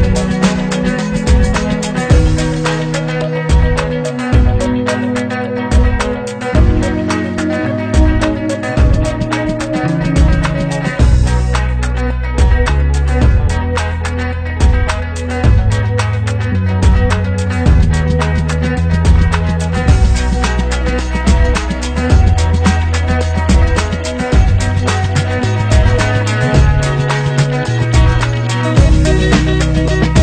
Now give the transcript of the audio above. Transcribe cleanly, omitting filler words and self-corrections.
(no speech)